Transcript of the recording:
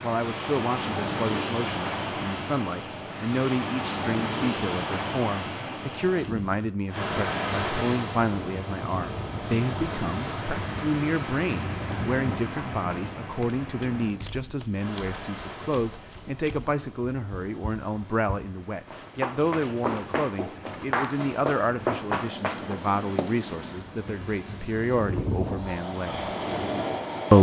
while I was still watching their sluggish motions in the sunlight and noting each strange detail of their form, the curate reminded me of his presence by pulling violently at my arm. They have become practically mere brains, wearing different bodies according to their needs, just as men wear suits of clothes and take a bicycle in a hurry or an umbrella in the wet. Yet though they wore no clothing, it was in the other artificial additions to their bodily resources that their great superiority over man lay.